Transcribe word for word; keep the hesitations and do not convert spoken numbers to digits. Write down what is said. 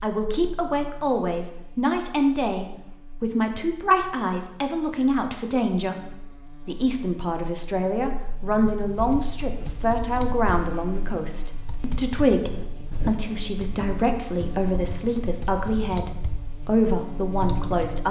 I will keep awake always, night and day, with my two bright eyes ever looking out for danger." The eastern part of Australia runs in a long strip of fertile ground along the coast. To Twig, until she was directly over the sleeper's ugly head, over the one closed eye.